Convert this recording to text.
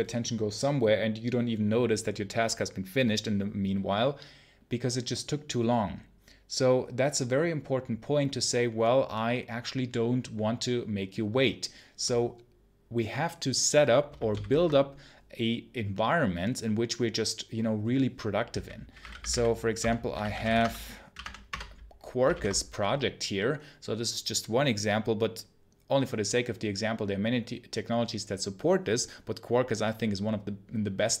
attention goes somewhere and you don't even notice that your task has been finished in the meanwhile because it just took too long. So that's a very important point to say, well, I actually don't want to make you wait. So we have to set up or build up a environment in which we're just, really productive in. So for example, I have Quarkus project here. So this is just one example, but only for the sake of the example. There are many technologies that support this, but Quarkus I think is one of the best